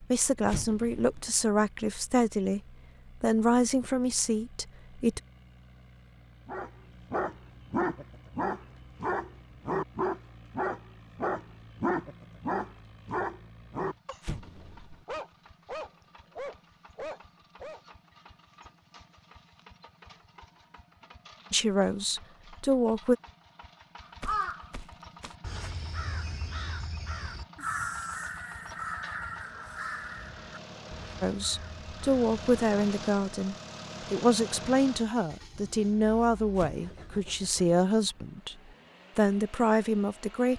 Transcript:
Mr. Glastonbury looked at Sir Ratcliffe steadily, then rising from his seat, she rose to walk with her in the garden. It was explained to her that in no other way could she see her husband than deprive him of the great